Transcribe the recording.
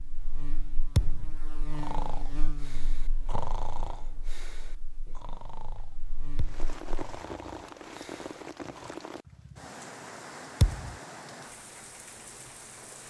(no speech)